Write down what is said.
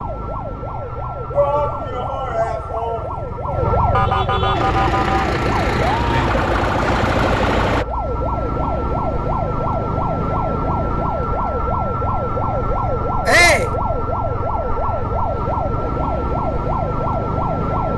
Fuck your asshole. Hey!